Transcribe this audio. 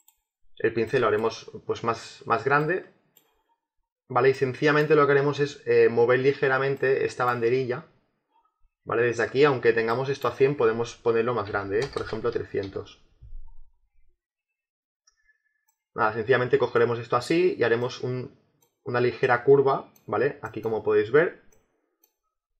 El pincel lo haremos pues más grande, ¿vale? Y sencillamente lo que haremos es mover ligeramente esta banderilla, ¿vale? Desde aquí, aunque tengamos esto a 100, podemos ponerlo más grande, ¿eh? Por ejemplo, 300. Nada, sencillamente cogeremos esto así y haremos una ligera curva, ¿vale? Aquí, como podéis ver,